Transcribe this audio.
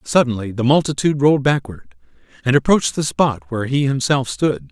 Suddenly the multitude rolled backward, and approached the spot where he himself stood.